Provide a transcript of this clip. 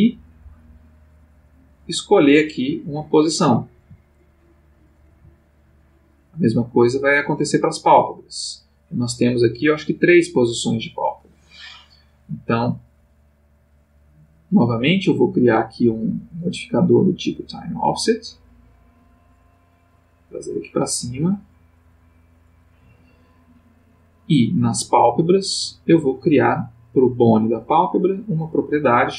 e escolher aqui uma posição. A mesma coisa vai acontecer para as pálpebras. Nós temos aqui, eu acho que 3 posições de pálpebra. Então, novamente, eu vou criar aqui um modificador do tipo Time Offset. Trazer aqui para cima. E nas pálpebras, eu vou criar para o bone da pálpebra uma propriedade